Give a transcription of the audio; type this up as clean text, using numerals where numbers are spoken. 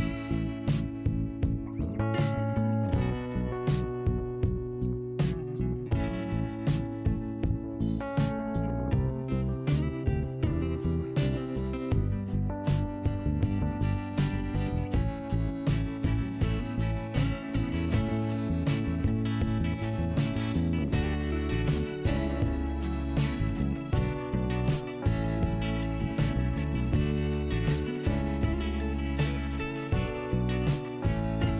(no speech)